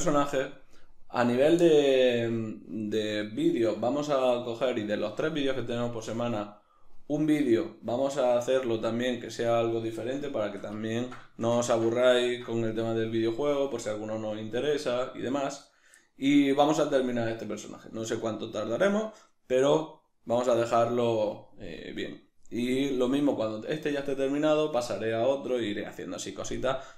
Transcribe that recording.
personaje. A nivel de vídeos, vamos a coger, y de los 3 vídeos que tenemos por semana, un vídeo vamos a hacerlo también que sea algo diferente para que también no os aburráis con el tema del videojuego, por si a alguno nos interesa y demás. Y vamos a terminar este personaje. No sé cuánto tardaremos, pero vamos a dejarlo bien. Y lo mismo, cuando este ya esté terminado, pasaré a otro e iré haciendo así cositas